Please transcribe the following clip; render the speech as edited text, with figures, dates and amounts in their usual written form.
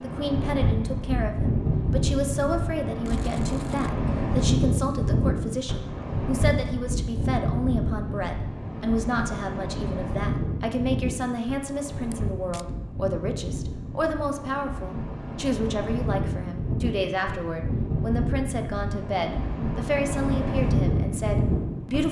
The queen petted and took care of him, but she was so afraid that he would get too fat that she consulted the court physician, who said that he was to be fed only upon bread, and was not to have much even of that. I can make your son the handsomest prince in the world, or the richest, or the most powerful. Choose whichever you like for him. 2 days afterward, when the prince had gone to bed, the fairy suddenly appeared to him and said, "Beautiful